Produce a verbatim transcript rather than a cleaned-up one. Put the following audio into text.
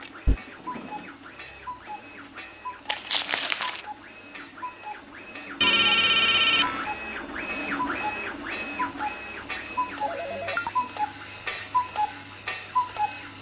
(no speech)